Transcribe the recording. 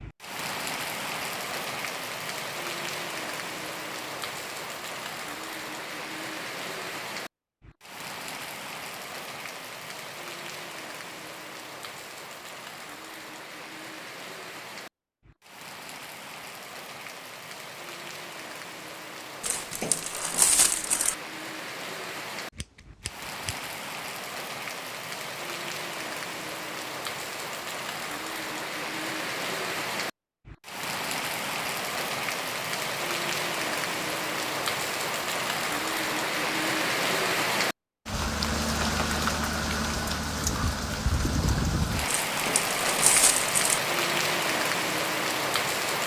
(no speech)